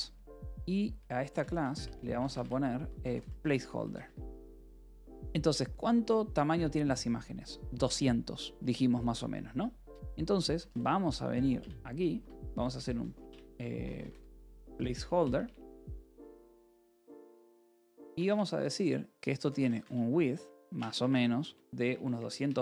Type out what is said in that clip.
Y a esta clase le vamos a poner placeholder. Entonces, ¿cuánto tamaño tienen las imágenes? 200, dijimos más o menos, ¿no? Entonces, vamos a venir aquí, vamos a hacer un placeholder. Y vamos a decir que esto tiene un width, más o menos, de unos 200